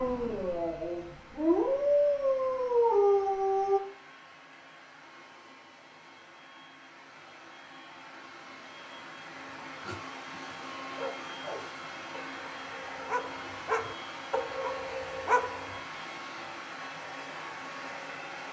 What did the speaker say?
(no speech)